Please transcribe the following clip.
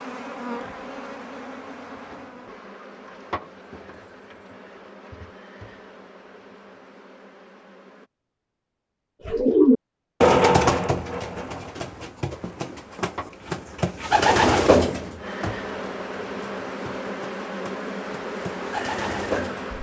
(no speech)